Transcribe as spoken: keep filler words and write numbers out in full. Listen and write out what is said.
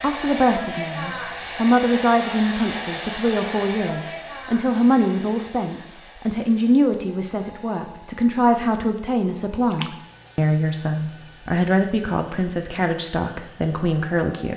After the birth of Mary, her mother resided in the country for three or four years, until her money was all spent, and her ingenuity was set at work to contrive how to obtain a supply. Marry your son, or I'd rather be called Princess Cabbage Stalk than Queen Curlicue.